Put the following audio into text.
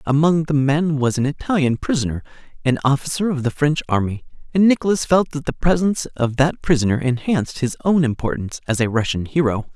Among the men was an Italian prisoner, an officer of the French army, and Nicholas felt that the presence of that prisoner enhanced his own importance as a Russian hero.